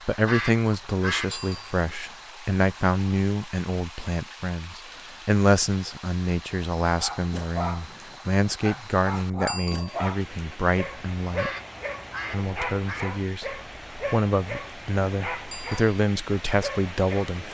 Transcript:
But everything was deliciously fresh, and I found new and old plant friends, and lessons on nature's Alaskan moraine, landscape gardening that made everything bright and light. Animal totem figures, one above another, with their limbs grotesquely doubled and